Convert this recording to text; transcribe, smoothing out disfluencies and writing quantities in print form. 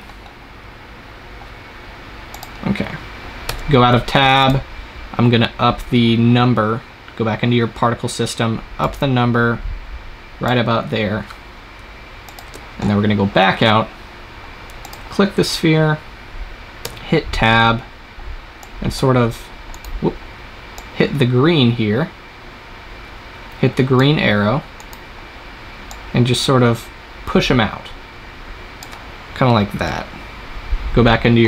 Okay. Go out of tab. I'm going to up the number. Go back into your particle system, up the number right about there. And then we're going to go back out, click the sphere, hit tab, and sort of hit the green here, hit the green arrow, and just sort of push them out. Kind of like that. Go back into